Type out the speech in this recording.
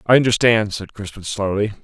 "I understand," said Crispin slowly.